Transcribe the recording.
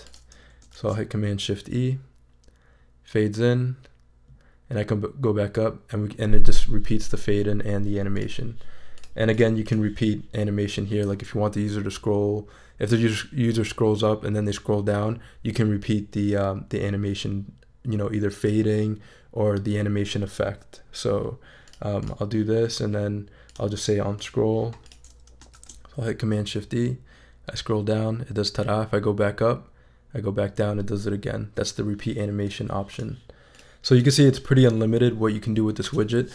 So I'll hit Command-Shift-E, fades in, and I can go back up, and it just repeats the fade in and the animation. And again, you can repeat animation here, like if you want the user to scroll, if the user scrolls up and then they scroll down, you can repeat the animation, you know, either fading or the animation effect. So I'll do this, and then I'll just say on scroll. So I'll hit Command-Shift-E, I scroll down, it does ta-da. If I go back up, I go back down, it does it again. That's the repeat animation option. So you can see it's pretty unlimited what you can do with this widget.